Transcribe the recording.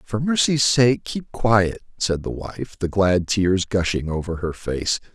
"For mercy's sake, keep quiet," said the wife, the glad tears gushing over her face.